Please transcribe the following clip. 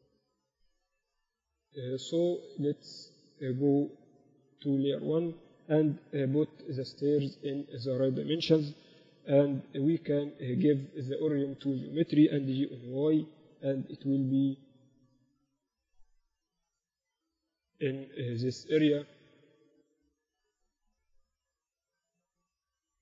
So let's go to layer 1 and put the stairs in the right dimensions, and we can give the origin to geometry and G on Y, and it will be in this area.